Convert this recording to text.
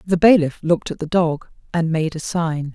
The bailiff looked at the dog and made a sign.